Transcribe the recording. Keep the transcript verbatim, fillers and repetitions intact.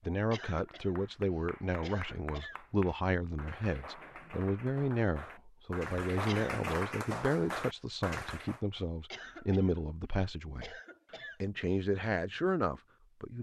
The narrow cut through which they were now rushing was little higher than their heads, and was very narrow, so that by raising their elbows they could barely touch the side to keep themselves in the middle of the passageway. And Change It had, sure enough, but you